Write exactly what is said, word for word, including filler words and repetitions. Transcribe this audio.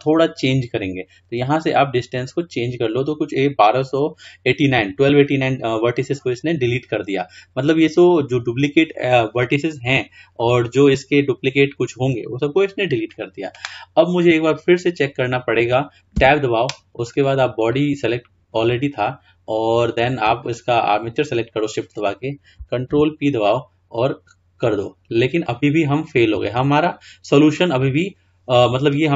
थोड़ा चेंज करेंगे। तो यहाँ से आप डिस्टेंस को चेंज कर लो, तो कुछ ए बारह सौ eighty nine twelve eighty nine vertices को इसने डिलीट कर दिया। मतलब ये सो जो डुप्लीकेट वर्टिसेस हैं और जो इसके डुप्लीकेट कुछ होंगे वो सबको इसने डिलीट कर दिया। अब मुझे एक बार फिर से चेक करना पड़ेगा, टैब दबाओ, उसके बाद आप बॉडी सेलेक्ट ऑलरेडी था और देन आप इसका आर्मेचर सेलेक्ट करो शिफ्ट दबा के, कंट्रोल पी दबाओ और कर दो। लेकिन अभी भी हम फेल हो गए, हमारा सोल्यूशन अभी भी आ, मतलब ये